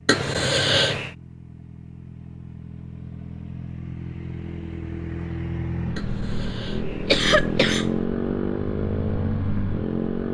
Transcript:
(no speech)